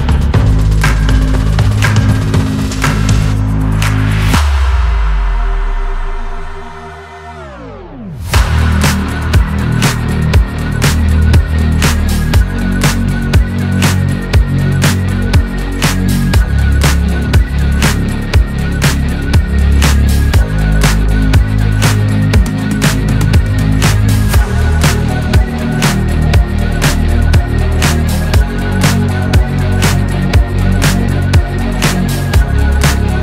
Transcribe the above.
(no speech)